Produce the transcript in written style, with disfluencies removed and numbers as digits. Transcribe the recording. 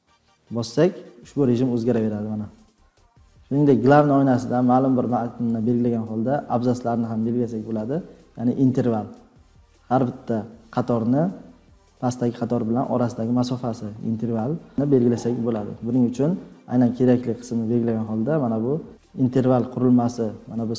bossak ushbu rejim o'zgaraveradi mana. Shuningdek, glavniy oynasida ma'lum bir matnni belgilagan holda abzaslarni ham belgilasak bo'ladi. Ya'ni interval. Har bitta qatorni pastdagi qator bilan orasidagi masofasi, intervalni belgilasak bo'ladi. Buning uchun aynan kerakli qismni belgilagan holda mana bu interval qurilmasi mana bu